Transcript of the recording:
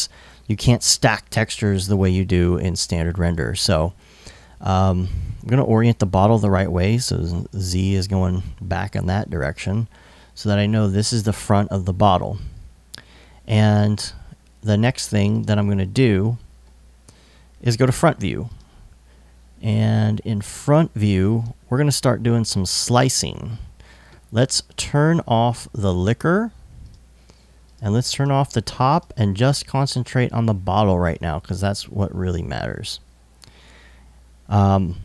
You can't stack textures the way you do in standard render. So I'm going to orient the bottle the right way, so Z is going back in that direction, so that I know this is the front of the bottle. And the next thing that I'm going to do is go to front view. And in front view, we're going to start doing some slicing. Let's turn off the liquor, and let's turn off the top and just concentrate on the bottle right now, because that's what really matters.